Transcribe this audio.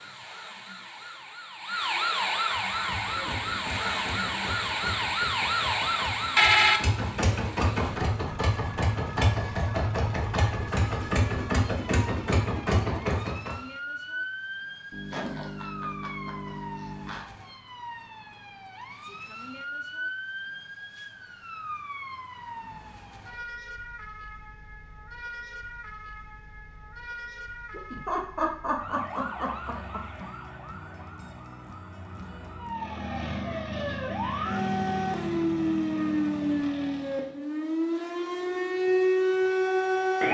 (no speech)